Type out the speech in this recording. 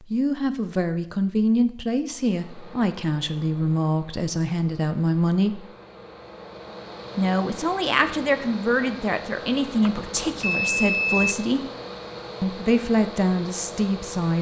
"You have a very convenient place here," I casually remarked as I handed out my money. "No, it's only after they're converted that they're anything in particular," said Felicity. They fled down the steep side